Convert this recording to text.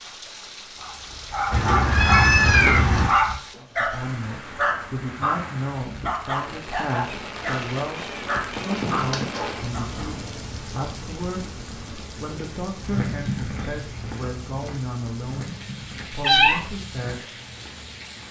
Animals who did not know the sadness that farewell somehow in the heat afterward. When the doctor and his pet were going on alone, Polynesia said,